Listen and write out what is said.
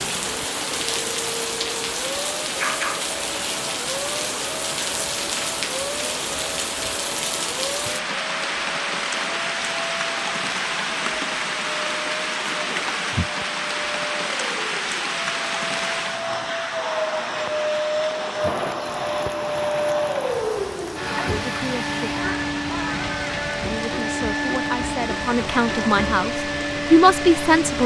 On account of my house. You must be sensible